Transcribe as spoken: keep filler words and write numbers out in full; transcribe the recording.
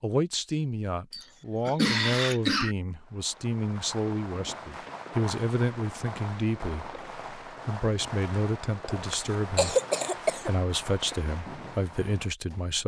A white steam yacht, long and narrow of beam, was steaming slowly westward. He was evidently thinking deeply, and Bryce made no attempt to disturb him, and I was fetched to him. I've been interested myself.